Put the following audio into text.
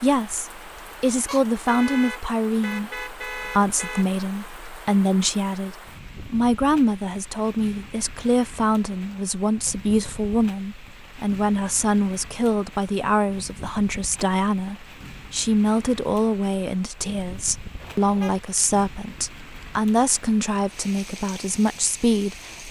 Yes, it is called the Fountain of Pirene, answered the maiden, and then she added, My grandmother has told me that this clear fountain was once a beautiful woman, and when her son was killed by the arrows of the huntress Diana, she melted all away into tears, long like a serpent, and thus contrived to make about as much speed